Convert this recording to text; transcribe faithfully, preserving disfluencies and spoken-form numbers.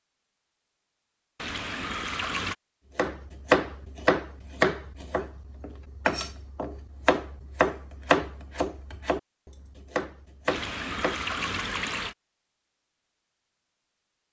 (no speech)